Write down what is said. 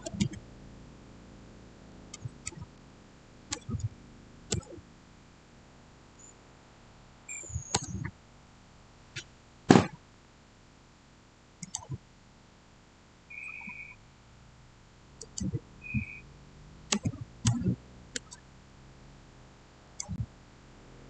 (no speech)